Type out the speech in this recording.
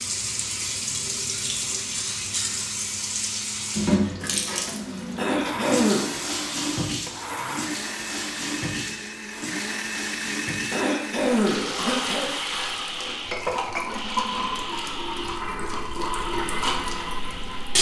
(no speech)